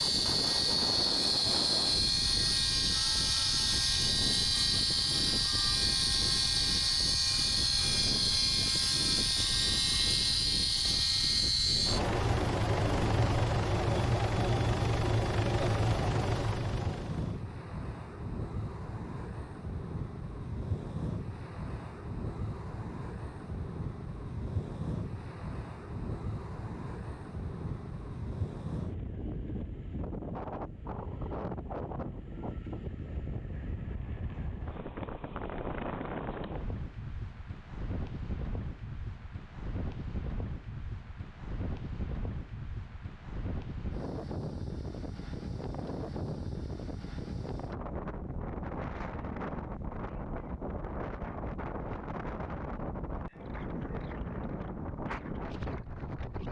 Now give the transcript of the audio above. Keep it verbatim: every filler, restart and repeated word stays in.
(no speech)